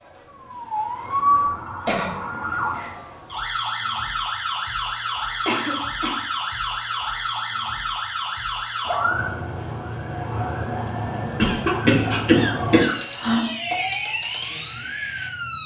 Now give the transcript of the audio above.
(no speech)